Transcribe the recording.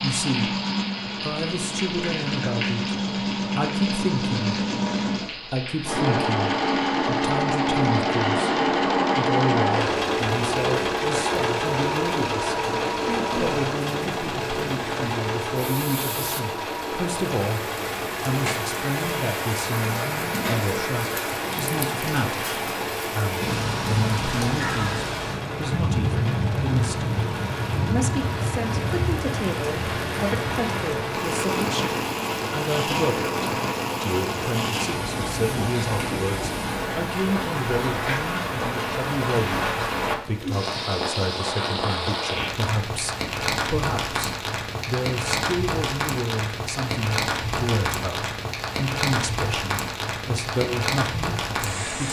You see, I was chit-chatting about it. I keep thinking, from time to time, of course, that Oliver himself was starting to notice. He probably pretty clear before the end of the scene. First of all, I must explain that this other trust is not fanatic, and the non-communities is not even honesty. Must be sent quickly to table, or the credible will submission. And I forgot it. During 26 or 7 years afterwards, I came on the very end of the Abbey Road, picked up outside the second-hand bookshop. Perhaps, there still was in the world something to write about, and an expression, as though nothing